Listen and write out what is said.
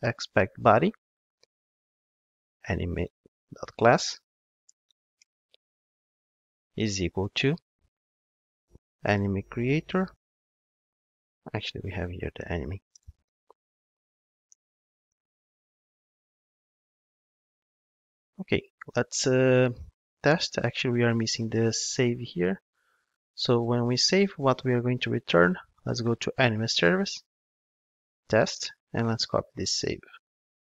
expect body animate.class is equal to anime creator. Actually, we have here the anime. Okay, let's test. Actually, we are missing the save here. So when we save, what we are going to return, let's go to anime service, test, and let's copy this save.